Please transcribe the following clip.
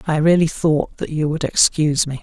I really thought that you would excuse me.